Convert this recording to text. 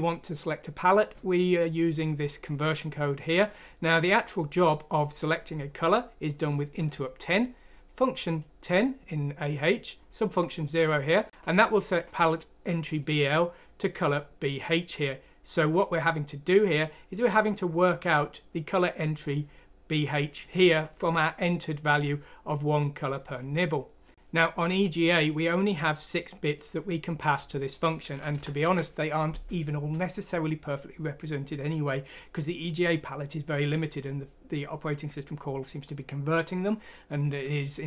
want to select a palette, we are using this conversion code here. Now the actual job of selecting a color is done with interrupt 10, function 10 in AH, subfunction 0 here, and that will set palette entry BL to color BH here. So what we're having to do here is we're having to work out the color entry BH here from our entered value of 1 color per nibble. Now on EGA we only have 6 bits that we can pass to this function, and to be honest they aren't even all necessarily perfectly represented anyway, because the EGA palette is very limited and the operating system call seems to be converting them, and it is